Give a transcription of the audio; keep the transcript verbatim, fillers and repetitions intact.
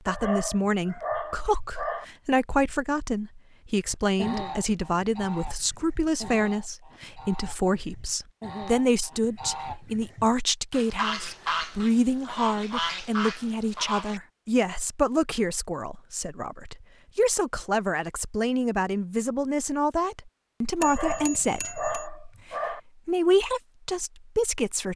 Got them this morning. Cook! And I'd quite forgotten, he explained as he divided them with scrupulous fairness into four heaps. Then they stood in the arched gatehouse, breathing hard and looking at each other. Yes, but look here, Squirrel, said Robert. You're so clever at explaining about invisibleness and all that. To Martha and said, May we have just biscuits for